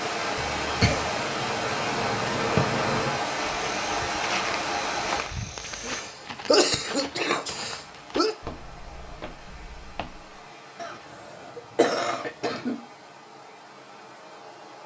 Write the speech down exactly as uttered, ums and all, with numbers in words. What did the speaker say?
(no speech)